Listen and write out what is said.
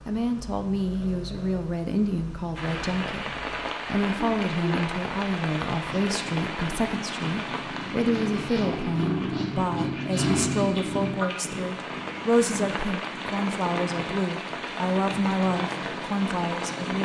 A man told me he was a real Red Indian called Red Jacket, and I followed him into an alleyway off Way Street and 2nd Street, where there was a fiddle playing. By, as we stroll the folk works through, roses are pink, cornflowers are blue. I love my love, cornflowers are blue.